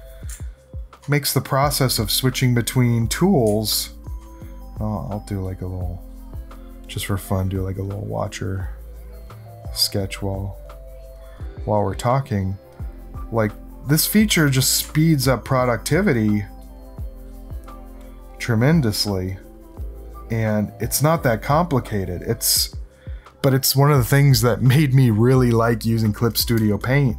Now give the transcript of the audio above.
makes the process of switching between tools. I'll do like a little, just for fun, do like a little watcher sketch while we're talking. Like, this feature just speeds up productivity tremendously, and it's not that complicated. But it's one of the things that made me really like using Clip Studio Paint,